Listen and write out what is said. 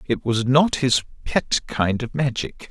It was not his pet kind of magic.